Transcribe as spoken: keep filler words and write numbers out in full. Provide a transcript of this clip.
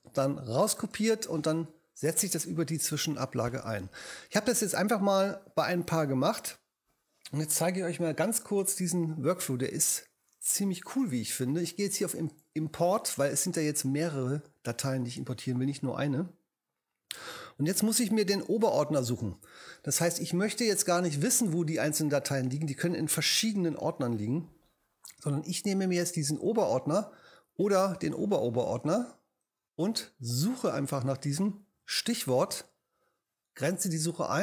dann rauskopiert und dann setze ich das über die Zwischenablage ein. Ich habe das jetzt einfach mal bei ein paar gemacht. Und jetzt zeige ich euch mal ganz kurz diesen Workflow. Der ist ziemlich cool, wie ich finde. Ich gehe jetzt hier auf Import, weil es sind ja jetzt mehrere Dateien, die ich importieren will, nicht nur eine. Und jetzt muss ich mir den Oberordner suchen. Das heißt, ich möchte jetzt gar nicht wissen, wo die einzelnen Dateien liegen. Die können in verschiedenen Ordnern liegen. Sondern ich nehme mir jetzt diesen Oberordner oder den Oberoberordner und suche einfach nach diesem Stichwort, grenze die Suche ein.